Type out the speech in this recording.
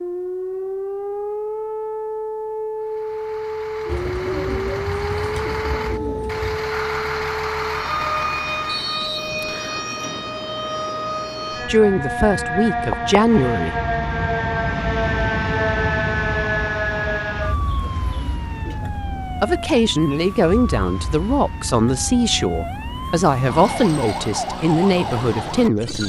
During the first week of January. Of occasionally going down to the rocks on the seashore, as I have often noticed in the neighbourhood of Tynmouth and